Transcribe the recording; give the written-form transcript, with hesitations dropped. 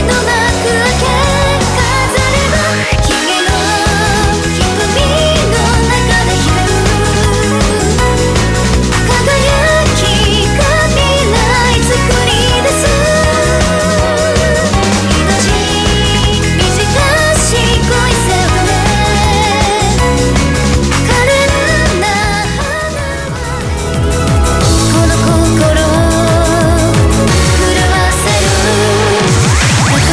(no speech)